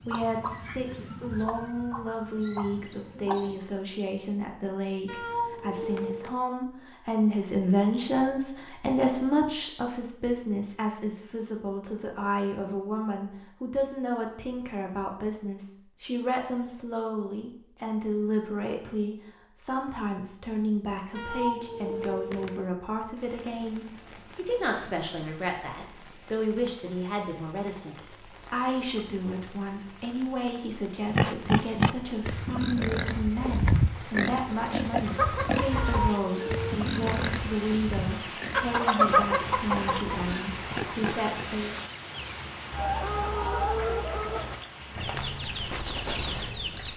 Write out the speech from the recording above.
We had 6 long, lovely weeks of daily association at the lake. I've seen his home and his inventions, and as much of his business as is visible to the eye of a woman who doesn't know a tinker about business. She read them slowly and deliberately, sometimes turning back a page and going over a part of it again. He did not specially regret that, though he wished that he had been more reticent. I should do it once anyway, he suggested, to get such a fine-looking man and that much money. Kate arose and walked to the window, carrying her bag towards the dining. He sat still.